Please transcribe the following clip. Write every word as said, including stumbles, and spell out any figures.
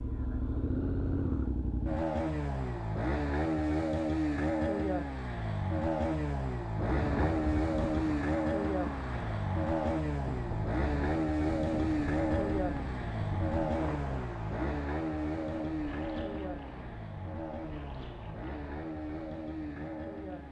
(no speech)